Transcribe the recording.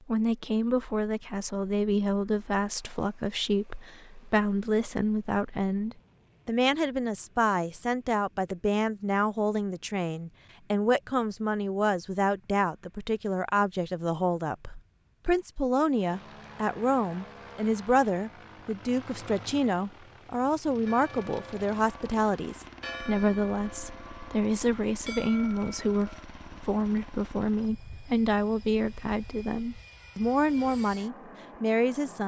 When they came before the castle they beheld a vast flock of sheep, boundless and without end. The man had been a spy sent out by the band now holding the train, and Whitcomb's money was, without doubt, the particular object of the hold-up. Prince Polonia, at Rome, and his brother, the Duke of Strachino, are also remarkable for their hospitalities. Nevertheless, there is a race of animals who were formed before me, and I will be your guide to them. With more and more money, marries his son